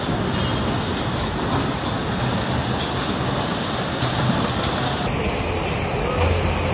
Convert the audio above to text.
(no speech)